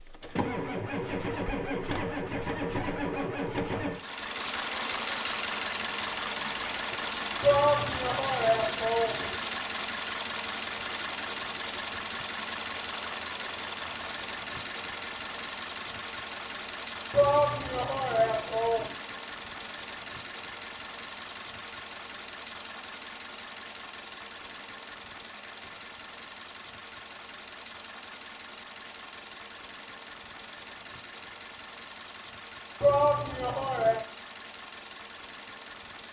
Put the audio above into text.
Drop me a hard